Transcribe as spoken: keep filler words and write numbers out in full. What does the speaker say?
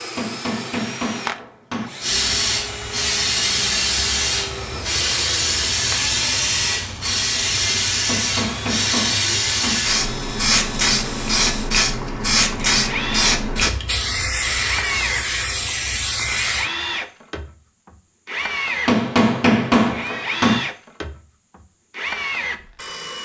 (no speech)